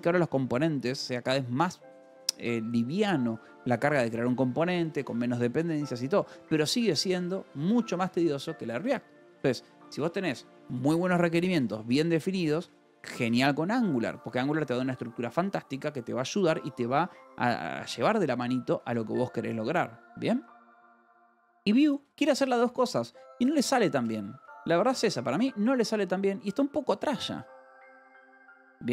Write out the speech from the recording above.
que ahora los componentes sea cada vez más liviano la carga de crear un componente con menos dependencias y todo, pero sigue siendo mucho más tedioso que la React. Entonces, si vos tenés muy buenos requerimientos bien definidos, genial con Angular, porque Angular te da una estructura fantástica que te va a ayudar y te va a llevar de la manito a lo que vos querés lograr. ¿Bien? Y Vue quiere hacer las dos cosas y no le sale tan bien. La verdad es esa, para mí no le sale tan bien y está un poco atrás ya.